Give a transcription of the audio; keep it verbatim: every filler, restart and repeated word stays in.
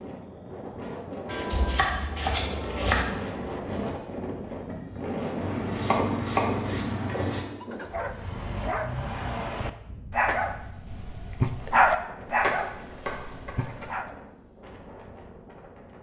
(no speech)